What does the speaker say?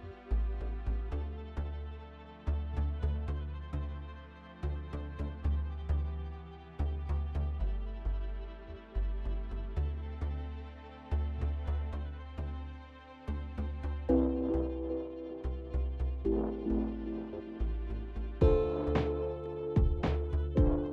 (no speech)